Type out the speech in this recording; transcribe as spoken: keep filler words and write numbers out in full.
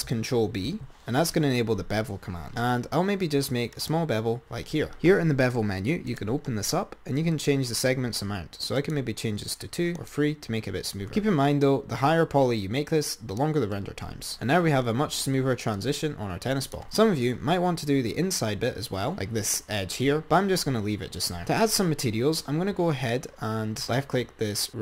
Control B, and that's going to enable the bevel command. And I'll maybe just make a small bevel like here. Here in the bevel menu, you can open this up and you can change the segments amount. So I can maybe change this to two or three to make it a bit smoother. Keep in mind though, the higher poly you make this, the longer the render times. And now we have a much smoother transition on our tennis ball. Some of you might want to do the inside bit as well, like this edge here, but I'm just going to leave it just now. To add some materials, I'm going to go ahead and left click this